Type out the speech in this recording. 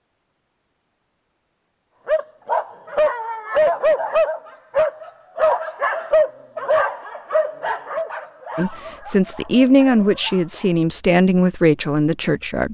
Since the evening on which she had seen him standing with Rachel in the churchyard.